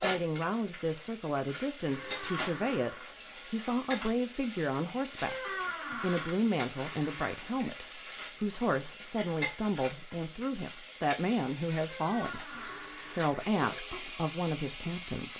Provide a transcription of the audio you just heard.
Riding round this circle at a distance to survey it, he saw a brave figure on horseback, in a blue mantle and a bright helmet, whose horse suddenly stumbled and threw him, that man who has fallen. Harold asked of one of his captains